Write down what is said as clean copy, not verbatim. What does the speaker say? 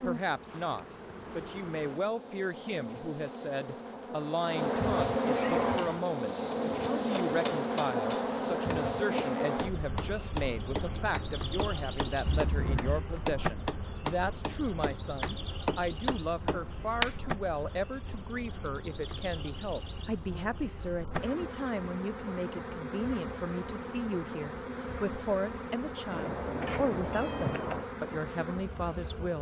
Perhaps not, but you may well fear him who has said, "A lying tongue is but for a moment." How do you reconcile such an assertion as you have just made with the fact of your having that letter in your possession? "That's true, my son. I do love her far too well ever to grieve her if it can be helped." "I'd be happy, sir, at any time when you can make it convenient for me to see you here, with Horace and the child, or without them." "But your Heavenly Father's will